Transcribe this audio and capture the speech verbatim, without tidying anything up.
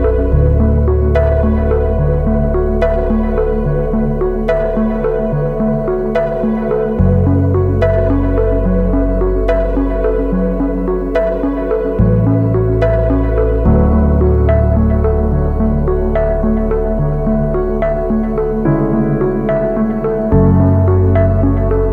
(no speech)